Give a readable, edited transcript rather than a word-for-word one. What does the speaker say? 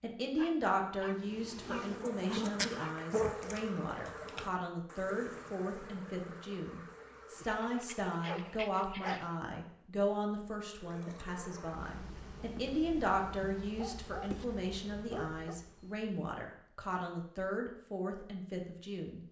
An Indian doctor used for inflammation of the eyes rainwater, caught on the 3rd, 4th, and 5th of June. Sty, sty, go off my eye, go on the first one that passes by. An Indian doctor used for inflammation of the eyes rainwater, caught on the 3rd, 4th, and 5th of June.